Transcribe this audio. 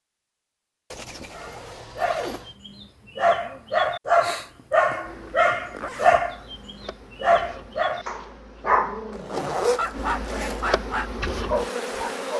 (no speech)